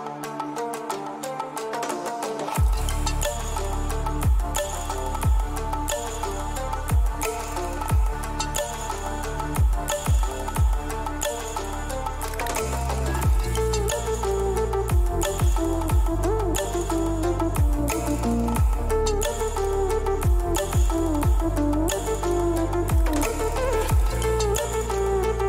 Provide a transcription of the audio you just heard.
(no speech)